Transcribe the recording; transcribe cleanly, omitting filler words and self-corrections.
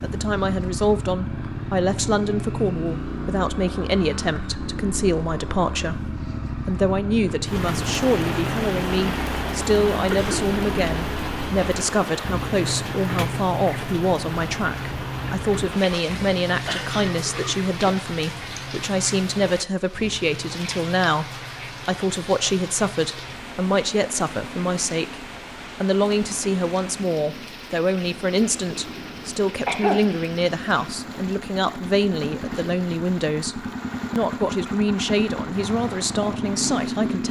At the time I had resolved on, I left London for Cornwall without making any attempt to conceal my departure, and though I knew that he must surely be following me, still I never saw him again, never discovered how close or how far off he was on my track. I thought of many and many an act of kindness that she had done for me, which I seemed never to have appreciated until now. I thought of what she had suffered, and might yet suffer for my sake, and the longing to see her once more, though only for an instant, still kept me lingering near the house and looking up vainly at the lonely windows. Not got his green shade on, he's rather a startling sight, I can tell.